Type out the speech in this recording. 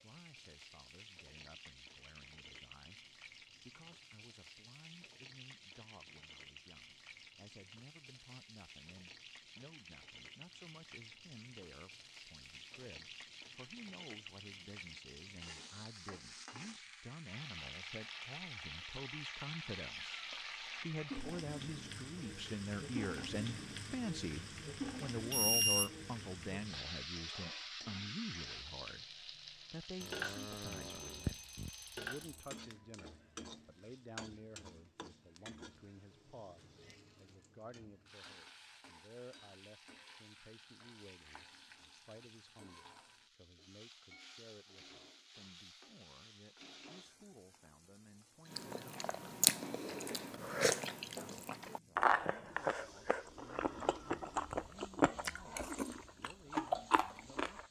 "Why," says father, getting up and glaring with his eyes, "because I was a blind, ignorant dog when I was young, as had never been taught nothing, and knowed nothing, not so much as him there," pointing his crib, "for he knows what his business is, and I didn't." These dumb animals had all been Toby's confidants. He had poured out his griefs in their ears, and fancied, when the world or Uncle Daniel had used him unusually hard, that they sympathized with him. He wouldn't touch his dinner, but laid down near her with the lump between his paws, as if guarding it for her. And there I left him patiently waiting, in spite of his hunger, till his mate could share it with him. Than before, that Miss Poodle found them and pointed out.